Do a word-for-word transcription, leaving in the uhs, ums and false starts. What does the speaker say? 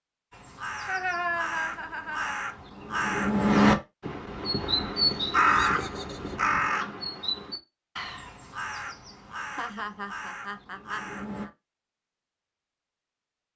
(no speech)